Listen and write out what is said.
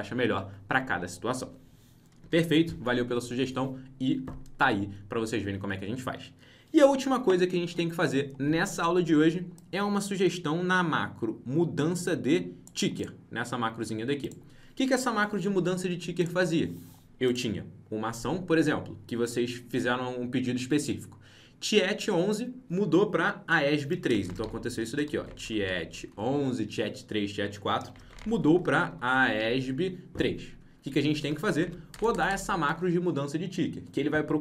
acha melhor para cada situação. Perfeito, valeu pela sugestão e tá aí para vocês verem como é que a gente faz. E a última coisa que a gente tem que fazer nessa aula de hoje é uma sugestão na macro mudança de ticker, nessa macrozinha daqui. O que essa macro de mudança de ticker fazia? Eu tinha uma ação, por exemplo, que vocês fizeram um pedido específico. Tiet11 mudou para AESB3, então aconteceu isso daqui, ó. Tiet11, Tiet3, Tiet4 mudou para AESB3. O que a gente tem que fazer? Rodar essa macro de mudança de ticker, que ele vai procurar